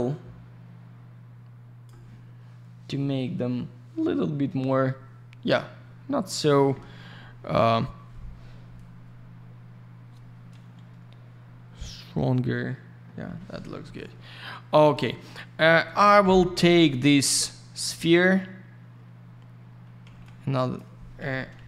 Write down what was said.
to make them a little bit more, yeah, not so stronger. Yeah, that looks good. Okay, I will take this sphere. Now